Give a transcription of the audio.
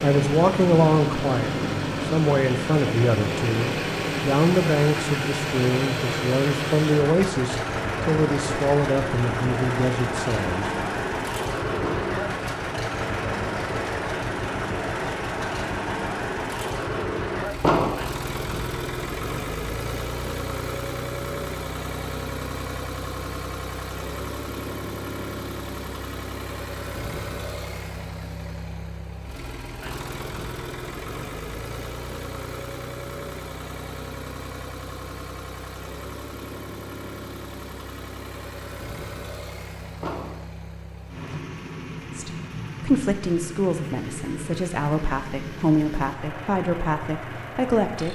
I was walking along quietly, some way in front of the other two, down the banks of the stream which runs from the oasis till it is swallowed up in the heavy desert sand. Conflicting schools of medicine, such as allopathic, homeopathic, hydropathic, eclectic,